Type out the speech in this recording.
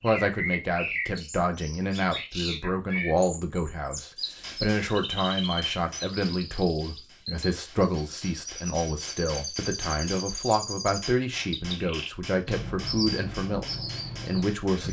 Far as I could make out, he kept dodging in and out through the broken wall of the goat house, but in a short time my shot evidently told, as his struggles ceased and all was still. At the time, there was a flock of about 30 sheep and goats, which I kept for food and for milk, and which were